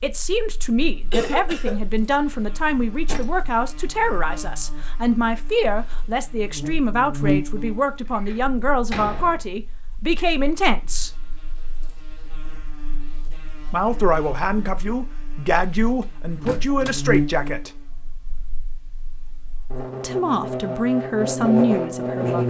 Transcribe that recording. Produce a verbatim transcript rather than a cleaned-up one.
It seemed to me that everything had been done from the time we reached the workhouse to terrorize us, and my fear lest the extreme of outrage would be worked upon the young girls of our party became intense. Mouth, or I will handcuff you, gag you, and put you in a straitjacket. Tim off to bring her some news of her lover.